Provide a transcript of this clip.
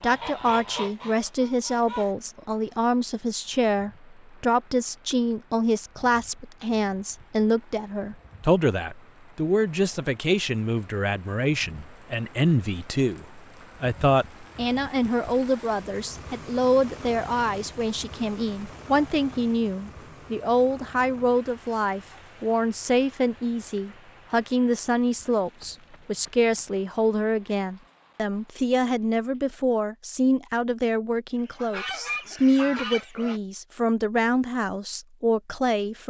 Dr. Archie rested his elbows on the arms of his chair, dropped his chin on his clasped hands, and looked at her. Told her that. The word justification moved her admiration, and envy too. I thought Anna and her older brothers had lowered their eyes when she came in. One thing he knew: the old high road of life, worn safe and easy, hugging the sunny slopes, would scarcely hold her again. Thea had never before seen out of their working clothes, smeared with grease from the roundhouse or clay from